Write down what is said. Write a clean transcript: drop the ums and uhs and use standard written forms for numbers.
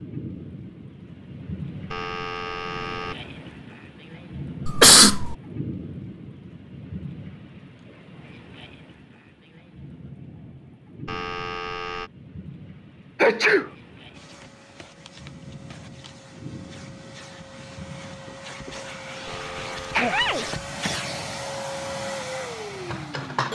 (no speech)